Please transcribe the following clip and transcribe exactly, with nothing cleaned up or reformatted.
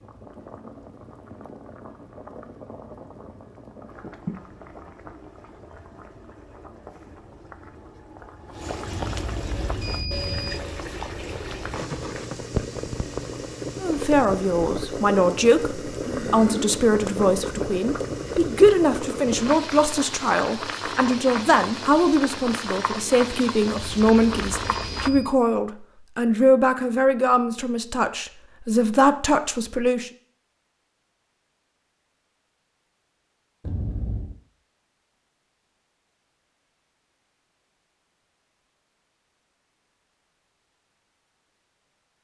Affair of yours, my Lord Duke, answered the spirited voice of the Queen. Be good enough to finish Lord Gloucester's trial, and until then I will be responsible for the safekeeping of Sir Norman Kingsley. She recoiled, and drew back her very garments from his touch, as if that touch was pollution.